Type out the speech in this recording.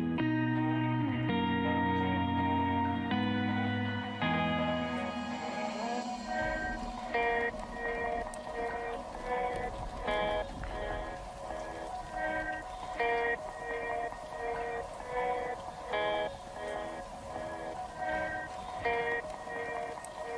(no speech)